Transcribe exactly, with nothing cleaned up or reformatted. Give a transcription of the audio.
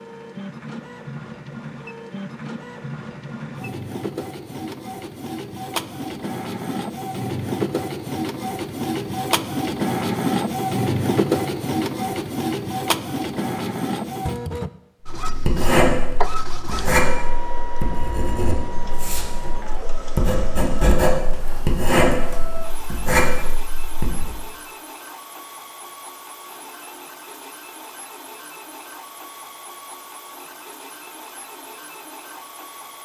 (no speech)